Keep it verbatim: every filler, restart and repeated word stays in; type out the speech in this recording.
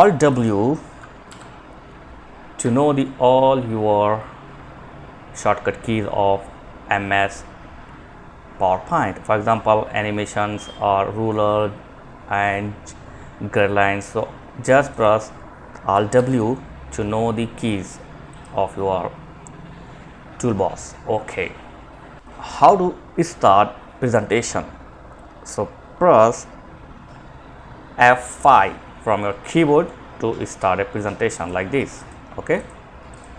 Alt W to know the all your shortcut keys of M S PowerPoint. For example, animations or ruler and grid lines. So just press Alt W to know the keys of your toolbox. Okay, how do we start presentation? So press F five from your keyboard to start a presentation like this. Okay,